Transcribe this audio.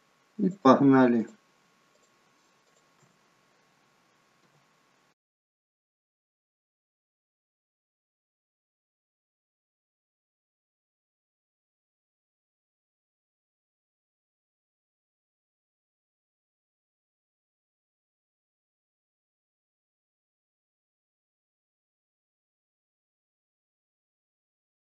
И погнали.